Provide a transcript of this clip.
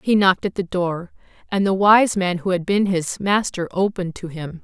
He knocked at the door, and the wise man who had been his master opened to him.